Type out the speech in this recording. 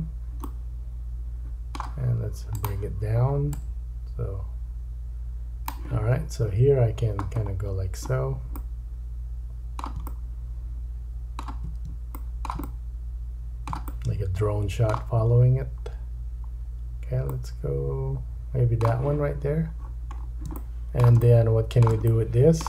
And let's bring it down. So alright, so here I can kind of go like so. Like a drone shot following it. Okay, let's go maybe that one right there. And then what can we do with this?